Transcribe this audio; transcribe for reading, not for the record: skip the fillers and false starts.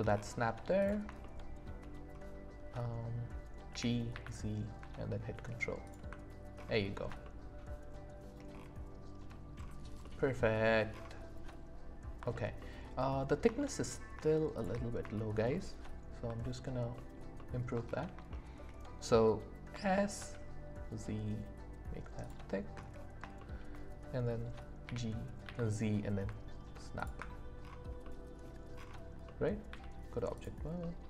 So that's snap there, G, Z, and then hit Control. There you go. Perfect. Okay, the thickness is still a little bit low, guys, so I'm just gonna improve that. So S, Z, make that thick, and then G, Z, and then snap. Right? Go to object mode,